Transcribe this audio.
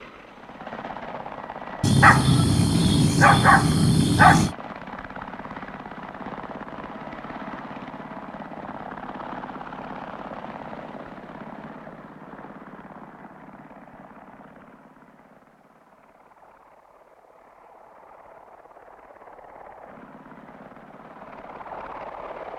(no speech)